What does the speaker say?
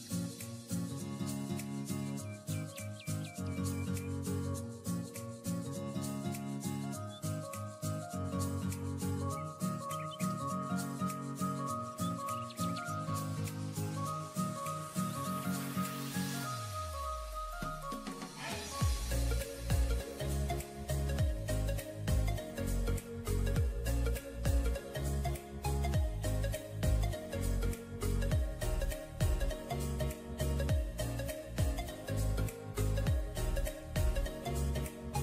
(no speech)